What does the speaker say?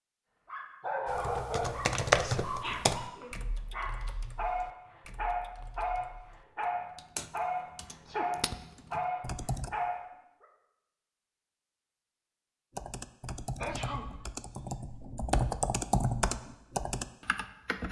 (no speech)